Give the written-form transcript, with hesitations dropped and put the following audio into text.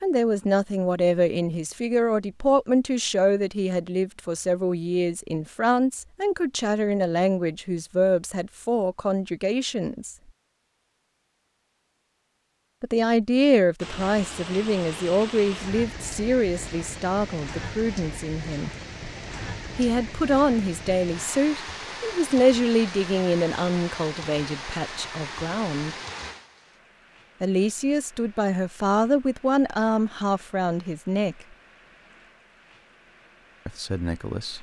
and there was nothing whatever in his figure or deportment to show that he had lived for several years in France and could chatter in a language whose verbs had 4 conjugations. But the idea of the price of living as the Orgreaves lived seriously startled the prudence in him. He had put on his daily suit and was leisurely digging in an uncultivated patch of ground. Alicia stood by her father with one arm half round his neck. "Said Nicholas,